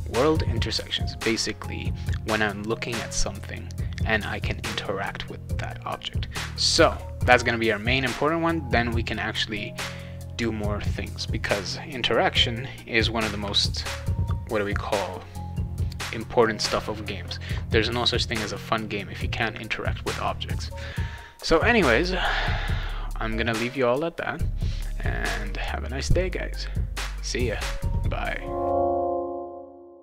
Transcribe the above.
World intersections, basically when I'm looking at something and I can interact with that object. So that's going to be our main important one. Then we can actually do more things, because interaction is one of the most, what do we call, important stuff of games. There's no such thing as a fun game if you can't interact with objects. So anyways, I'm gonna leave you all at that, and have a nice day, guys. See ya. Bye.